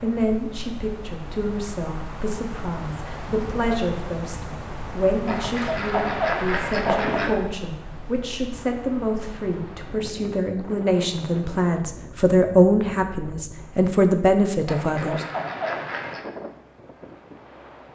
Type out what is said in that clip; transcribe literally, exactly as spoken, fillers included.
And then she pictured to herself the surprise, the pleasure first, when it should hear the essential fortune, which should set them both free to pursue their inclinations and plans for their own happiness and for the benefit of others.